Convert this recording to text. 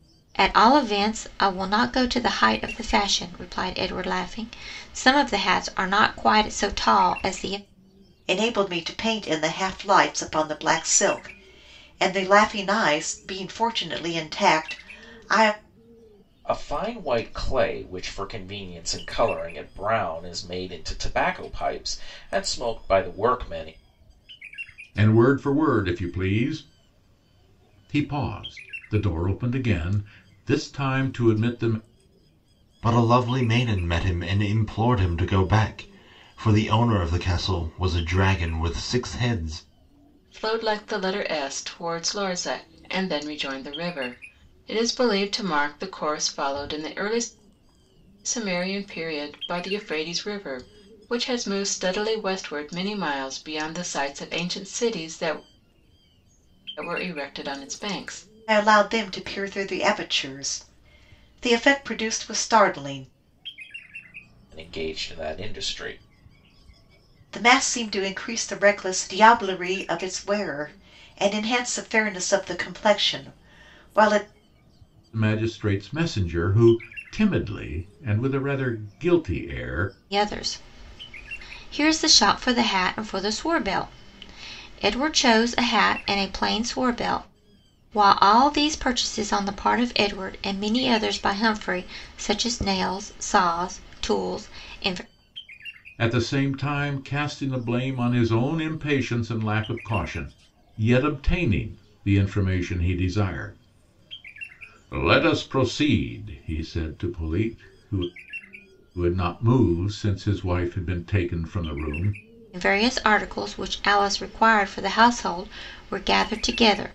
"At all events, I will not go to the height of the fashion," replied Edward, laughing. "Some of the hats are not quite so tall as the others." Enabled me to paint in the half lights upon the black silk ; and the laughing eyes being fortunately intact, I A fine white clay, which for convenience in coloring it brown is made into tobacco pipes, and smoked by the workmen. And word for word, if you please. He paused. The door opened again, this time to admit them. But a lovely maiden met him and implored him to go back, for the owner of the castle was a dragon with 6 heads. Flowed like the letter S towards Larsa, and then rejoined the river. It is believed to mark the course followed in the early Sumerian period by the Euphrates River, which has moved steadily westward many miles beyond the sites of ancient cities that were erected on its banks. I allowed them to peer through the apertures. The effect produced was startling. Engaged in that industry. The mask seemed to increase the reckless diablerie of its wearer, and enhance the fairness of the complexion, while it the magistrate's messenger, who timidly and with a rather guilty air the others. "Here's the shop for the hat and for the sword belt." Edward chose a hat and a plain sword belt. While all these purchases on the part of Edward, and many others by Humphrey, such as nails, saws, tools, and at the same time casting the blame on his own impatience and lack of caution, yet obtaining the information he desired. "Let us proceed," he said to Polyte, who had not moved since his wife had been taken from the room. Various articles which Alice required for the household were gathered together.